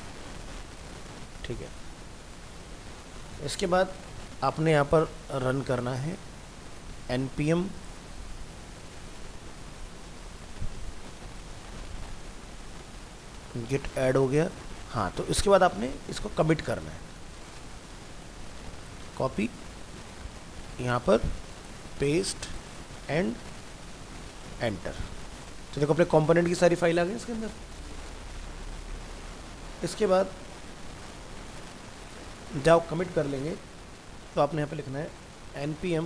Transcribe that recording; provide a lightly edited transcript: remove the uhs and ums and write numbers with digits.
ठीक है। इसके बाद आपने यहाँ पर रन करना है npm git ऐड हो गया। हाँ, तो इसके बाद आपने इसको कमिट करना है, कॉपी यहाँ पर पेस्ट एंड एंटर। तो देखो अपने कंपोनेंट की सारी फाइल आ गई इसके अंदर। इसके बाद जब कमिट कर लेंगे तो आपने यहाँ पे लिखना है npm